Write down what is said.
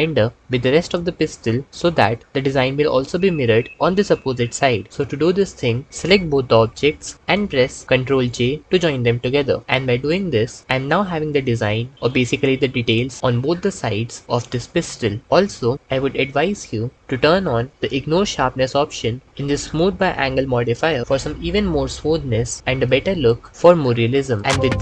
end up with the rest of the pistol so that the design will also be mirrored on this opposite side. So to do this thing, select both the objects and press Ctrl J to join them together. And by doing this, I am now having the design, or basically the details, on both the sides of this pistol. Also, I would advise you to turn on the ignore sharpness option in the smooth by angle modifier for some even more smoothness and a better look for more realism. And with